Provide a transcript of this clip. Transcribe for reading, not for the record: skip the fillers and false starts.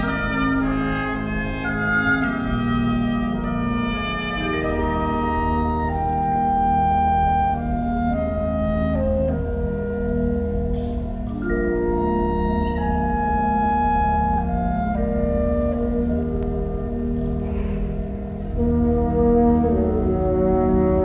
(no speech)